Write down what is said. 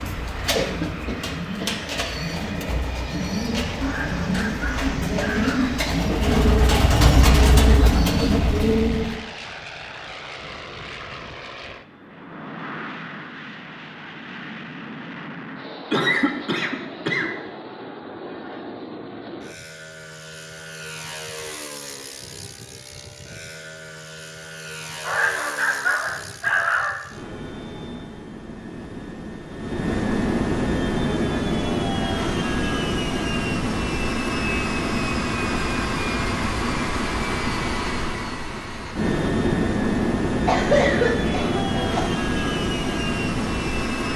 (no speech)